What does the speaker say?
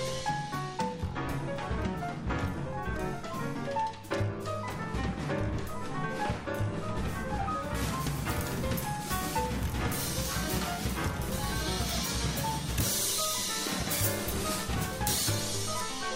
(no speech)